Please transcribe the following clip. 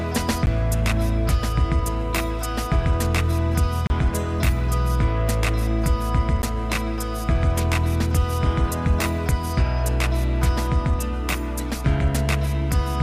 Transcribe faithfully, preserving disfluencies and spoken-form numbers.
(no speech)